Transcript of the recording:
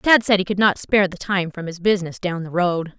Dad said he could not spare the time from his business down the road.